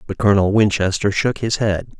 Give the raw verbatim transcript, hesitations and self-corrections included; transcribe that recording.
But Colonel Winchester shook his head.